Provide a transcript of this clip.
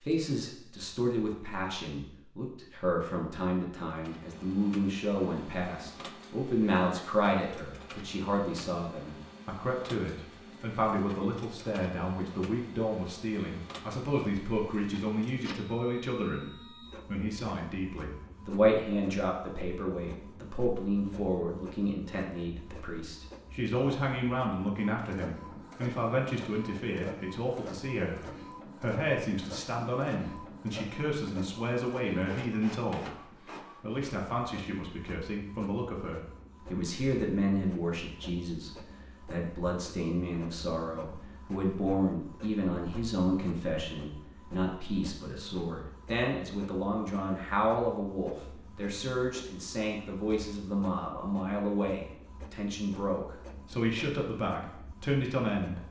Faces distorted with passion looked at her from time to time as the moving show went past. Open mouths cried at her, but she hardly saw them. I crept to it and found it was the little stair down which the weak dawn was stealing. I suppose these poor creatures only use it to boil each other in. And he sighed deeply. The white hand dropped the paperweight. The Pope leaned forward, looking intently at the priest. She's always hanging round and looking after him, and if I ventures to interfere, it's awful to see her. Her hair seems to stand on end, and she curses and swears away in her heathen talk. At least I fancy she must be cursing, from the look of her. It was here that men had worshipped Jesus, that blood-stained man of sorrow, who had borne, even on his own confession, not peace but a sword. Then, as with the long-drawn howl of a wolf, there surged and sank the voices of the mob a mile away. The tension broke. So he shut up the bag, turned it on end,